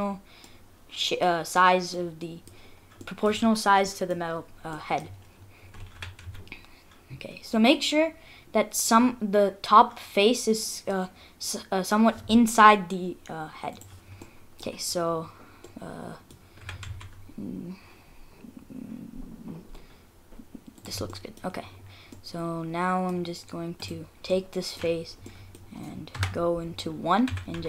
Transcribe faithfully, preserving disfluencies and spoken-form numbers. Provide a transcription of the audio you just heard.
uh, size of the proportional size to the metal uh, head. Okay, so make sure that some the top face is uh, s uh, somewhat inside the uh, head. Okay, so uh, mm, this looks good. Okay, so now I'm just going to take this face and go into one and